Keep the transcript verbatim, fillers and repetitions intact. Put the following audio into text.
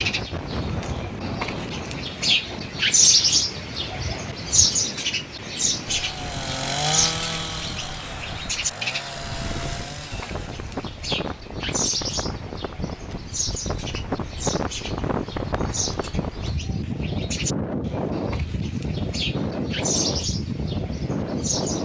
(no speech)